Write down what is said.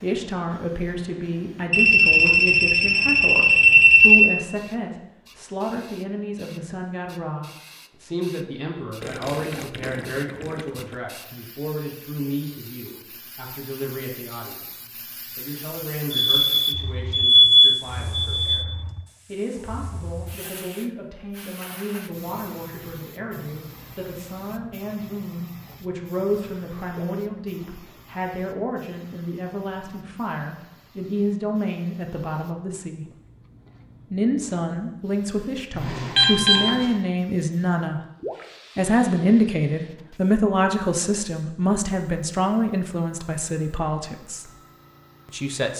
Ishtar appears to be identical with the Egyptian Hathor, who, as Sekhet, slaughtered the enemies of the sun god Ra. It seems that the emperor had already prepared a very cordial address to be forwarded through me to you after delivery at the audience. But your telegram reversed the situation and your file was prepared. It is possible that the belief obtained among even the water worshippers of Eridu that the sun and moon, which rose from the primordial deep, had their origin in the everlasting fire in Ea's domain at the bottom of the sea. Ninsun links with Ishtar, whose Sumerian name is Nana. As has been indicated, the mythological system must have been strongly influenced by city politics. Chusett